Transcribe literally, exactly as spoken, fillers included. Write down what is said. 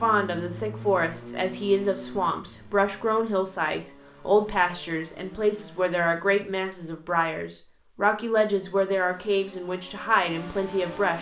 fond of the thick forests as he is of swamps, brush-grown hillsides, old pastures, and places where there are great masses of briars, rocky ledges where there are caves in which to hide and plenty of brush